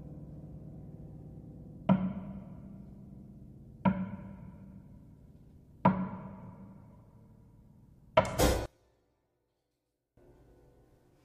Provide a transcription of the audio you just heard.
(no speech)